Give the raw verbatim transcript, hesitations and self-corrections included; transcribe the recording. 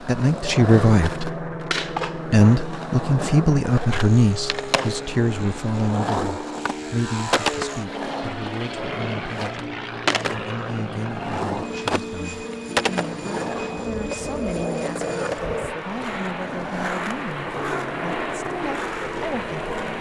At night she revived, and, looking feebly up at her niece, whose tears were falling over her, made an effort to speak, but her words were unintelligible, and only again apprehended she was dying. There are so many masks like this that I don't know whether they are doing anything, but still, I don't think